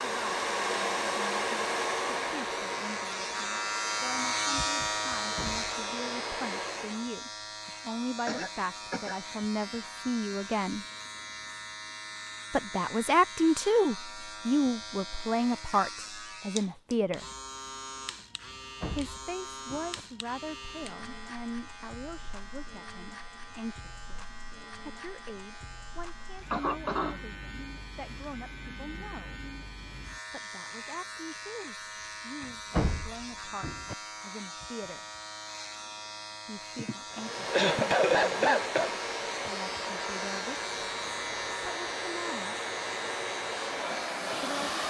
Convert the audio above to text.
Than you, only by the fact that I shall never see you again. But that was acting too. You were playing a part, as in a theater. His face was rather pale, and Alyosha looked at him anxiously. At your age, one can't know everything that grown-up people know. But that was acting too. You were playing a part, as in a theater. You see how anxious you are. But what's the matter?